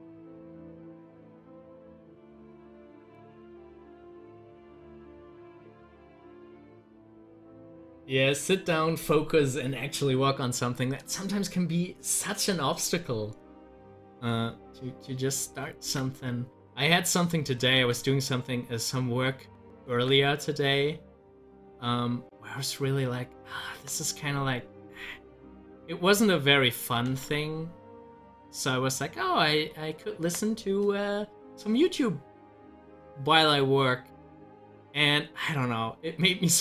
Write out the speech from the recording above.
Yeah, sit down, focus, and actually work on something that sometimes can be such an obstacle to just start something. I had something today. I was doing some work earlier today, where I was really like, this is kind of like, it wasn't a very fun thing. So I was like, oh, I could listen to some YouTube while I work. And I don't know, it made me